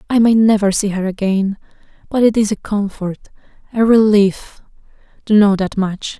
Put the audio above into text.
I might never see her again, but it is a comfort, a relief to know that much.